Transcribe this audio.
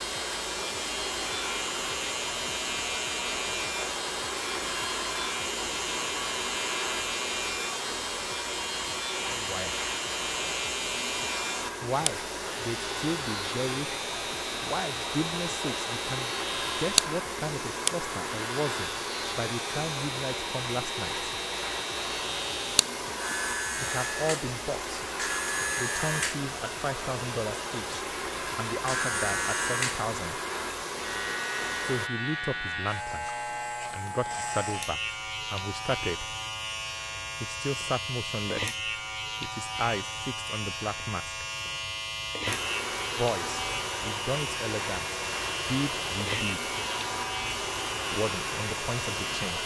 Why? They still be very... Why? Goodness sakes, you can guess what kind of a cluster I was in by the time midnight come last night. They have all been bought. The turnkeys at $5,000 each and the outer guard at $7,000. So he lit up his lantern and got his saddle back, and we started. He still sat motionless with his eyes fixed on the black mask. Boys, we've done it elegant. Did we did. Warden on the point of the chain.